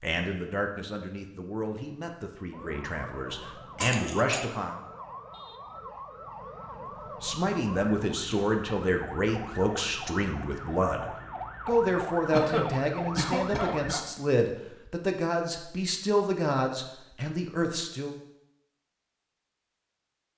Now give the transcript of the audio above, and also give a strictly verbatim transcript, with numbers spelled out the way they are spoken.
And in the darkness underneath the world, he met the three gray travelers and rushed upon them, smiting them with his sword till their gray cloaks streamed with blood. Go therefore, thou Tintaggon, and stand up against Slid, that the gods be still the gods, and the earth still